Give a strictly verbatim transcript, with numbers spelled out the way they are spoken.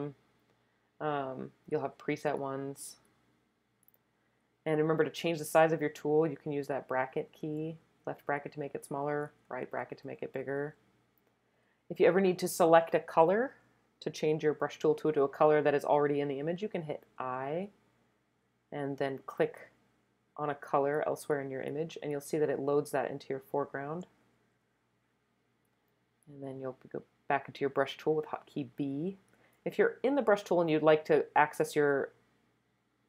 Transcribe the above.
Um, you'll have preset ones. And remember to change the size of your tool. You can use that bracket key, left bracket to make it smaller, right bracket to make it bigger. If you ever need to select a color, to change your brush tool to a color that is already in the image, you can hit I and then click on a color elsewhere in your image, and you'll see that it loads that into your foreground. And then you'll go back into your brush tool with hotkey B. If you're in the brush tool and you'd like to access your